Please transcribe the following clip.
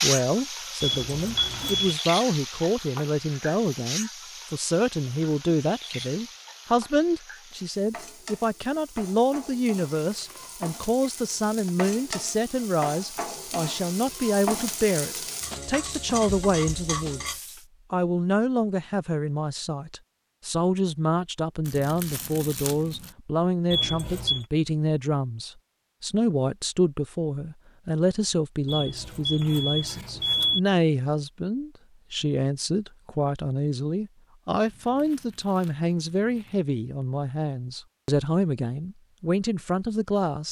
"Well," said the woman, "it was thou who caught him and let him go again. For certain he will do that for thee." "Husband," she said, "if I cannot be Lord of the universe, and cause the sun and moon to set and rise, I shall not be able to bear it. Take the child away into the wood. I will no longer have her in my sight." Soldiers marched up and down before the doors, blowing their trumpets and beating their drums. Snow White stood before her, and let herself be laced with the new laces. "Nay, husband," she answered, quite uneasily, "I find the time hangs very heavy on my hands." She was at home again, went in front of the glass,